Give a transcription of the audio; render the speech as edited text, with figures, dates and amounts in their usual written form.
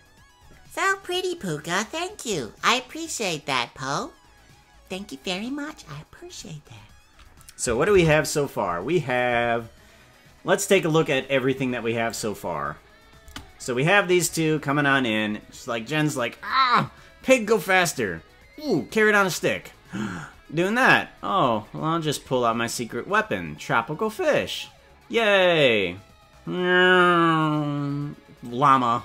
So pretty, Puka. Thank you. I appreciate that, Po. Thank you very much. I appreciate that. So what do we have so far? We have... Let's take a look at everything that we have so far. So we have these two coming on in. It's like Jen's like, ah, pig, go faster. Ooh, carrot on a stick. Doing that. Oh, well, I'll just pull out my secret weapon, tropical fish. Yay. Llama.